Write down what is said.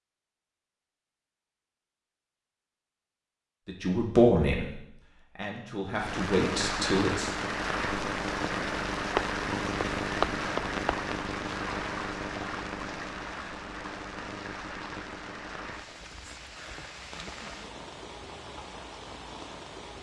that you were born in, and you'll have to wait till it's